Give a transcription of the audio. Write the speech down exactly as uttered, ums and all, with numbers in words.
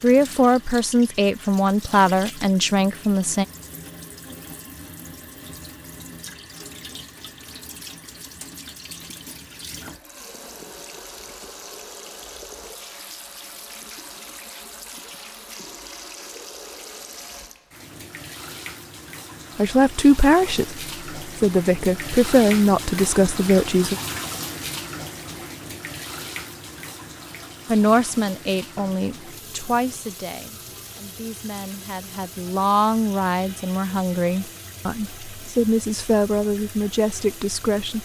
Three or four persons ate from one platter and drank from the same. I shall have two parishes, said the vicar, preferring not to discuss the virtues of... The Norsemen ate only twice a day, and these men had had long rides and were hungry, said Missus Fairbrother with majestic discretion.